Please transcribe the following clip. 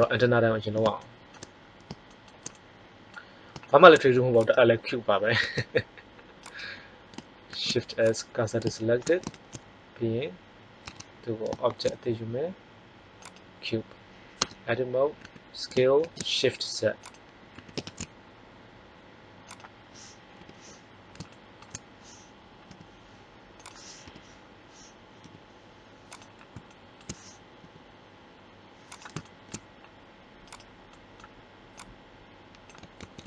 antenna တိုင်းအောင်ကျွန်တော်ဘာမှလည်း trace မဟုတ်ဘူးအဲ့လည်း cube ပါပဲ shift s cursor to selected ပြီးရင်သူ့ object အသေးယူမယ် cube edit mode scale shift z